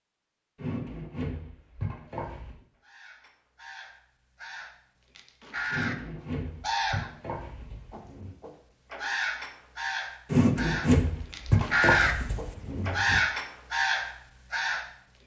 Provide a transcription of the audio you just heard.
(no speech)